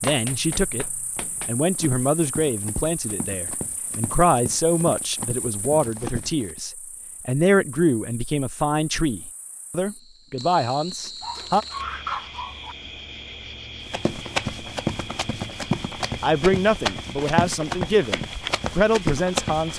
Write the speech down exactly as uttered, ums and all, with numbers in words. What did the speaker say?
Then she took it, and went to her mother's grave and planted it there, and cried so much that it was watered with her tears. And there it grew and became a fine tree. Mother, goodbye, Hans. Huh? I bring nothing, but would have something given. Gretel presents Hans